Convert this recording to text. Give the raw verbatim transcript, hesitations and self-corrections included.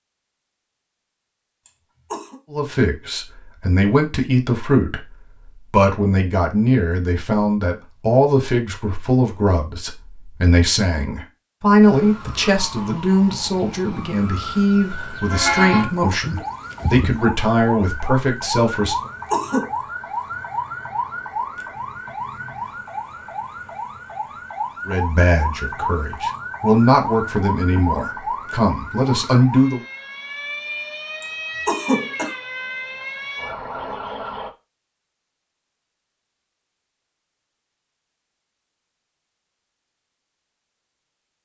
of figs, and they went to eat the fruit. But when they got near, they found that all the figs were full of grubs, and they sang. Finally, the chest of the doomed soldier began to heave with a strange motion. They could retire with perfect self-respect. Red badge of courage will not work for them anymore. Come, let us undo the...